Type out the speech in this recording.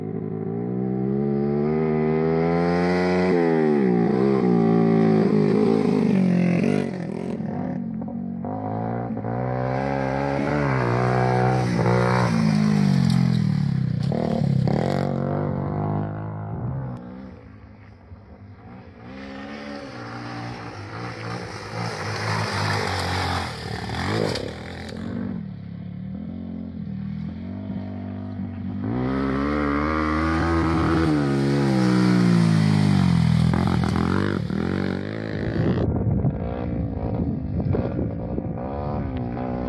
(no speech)